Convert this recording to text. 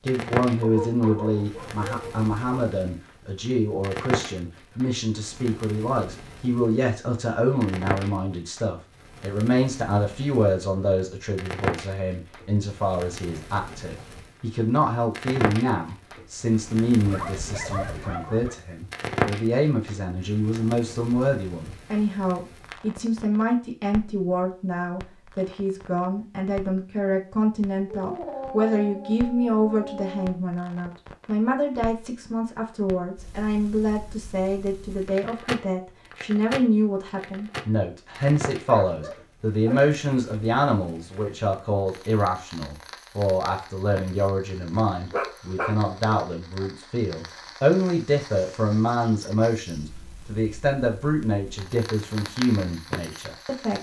Give one who is inwardly a Mohammedan, a Jew, or a Christian permission to speak what he likes. He will yet utter only narrow-minded stuff. It remains to add a few words on those attributable to him insofar as he is active. He could not help feeling now, since the meaning of this system had become clear to him, that the aim of his energy was a most unworthy one. Anyhow, it seems a mighty empty world now that he is gone, and I don't care a continental whether you give me over to the hangman or not. My mother died 6 months afterwards, and I am glad to say that to the day of her death she never knew what happened. Note, hence it follows that the emotions of the animals, which are called irrational, for after learning the origin of mind, we cannot doubt that brutes feel, only differ from man's emotions to the extent that brute nature differs from human nature. The fact